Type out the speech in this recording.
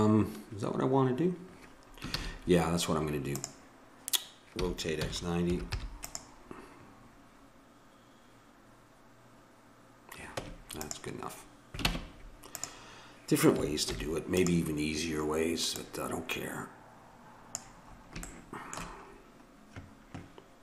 Is that what I want to do? Yeah, that's what I'm going to do. Rotate X90. Yeah, that's good enough. Different ways to do it, maybe even easier ways, but I don't care.